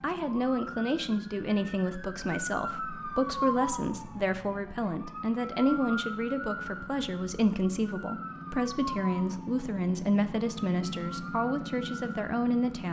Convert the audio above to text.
I had no inclination to do anything with books myself. Books were lessons, therefore repellent, and that anyone should read a book for pleasure was inconceivable. Presbyterians, Lutherans, and Methodist ministers, all with churches of their own in the town,